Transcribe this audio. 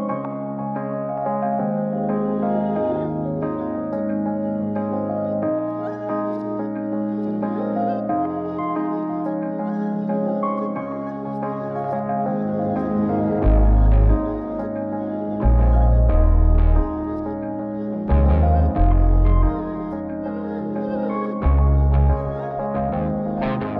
(no speech)